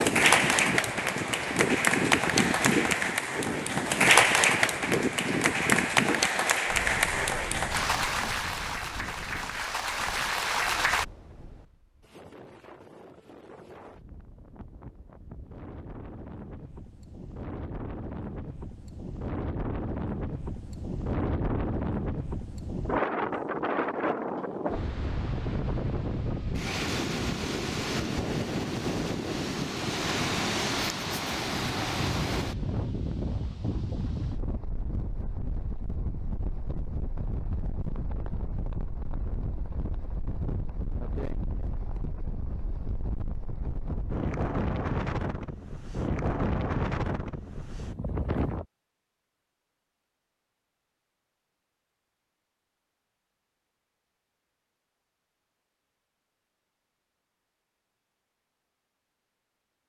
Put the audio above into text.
(no speech)